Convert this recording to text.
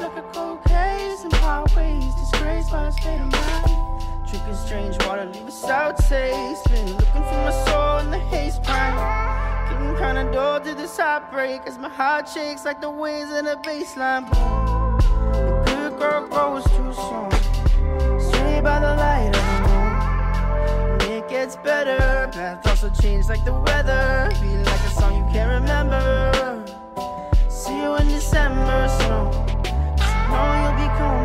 Look at cold case and highways, disgrace by a state of mind. Drinking strange water, leave a sour taste. Been looking for my soul in the haze prime. Getting kinda dull to this heartbreak as my heart shakes like the waves in the baseline. Boom. The good girl goes too soon, swayed by the light of the moon. And it gets better, paths also change like the weather. Be like a song you can't remember. See you in December, so know you'll be coming.